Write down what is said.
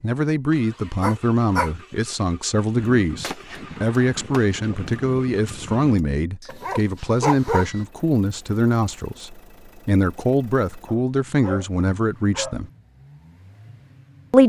Whenever they breathe, the plasma thermometer is sunk several degrees. Every expiration, particularly if strongly made, gave a pleasant impression of coolness to their nostrils, and their cold breath cooled their fingers whenever it reached them.